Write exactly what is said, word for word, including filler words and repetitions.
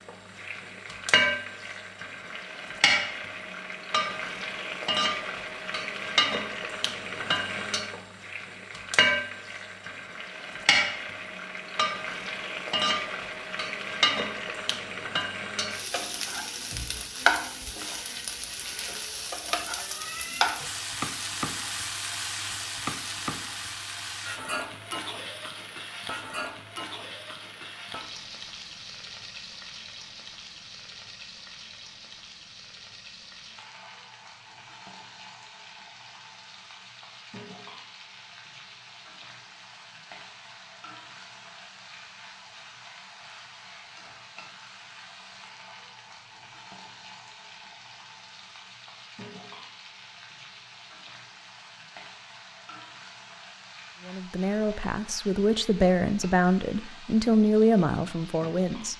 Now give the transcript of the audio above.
One of the narrow paths with which the Barrens abounded until nearly a mile from Four Winds.